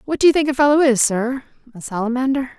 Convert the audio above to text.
What do you think a fellow is, sir? A salamander?